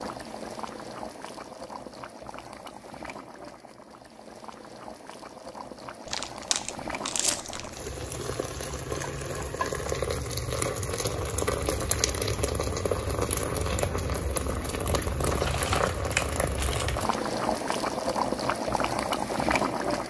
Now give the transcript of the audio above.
(no speech)